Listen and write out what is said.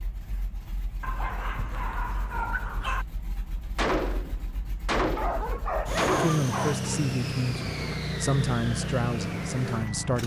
When we first see these moons, sometimes drowsy, sometimes starting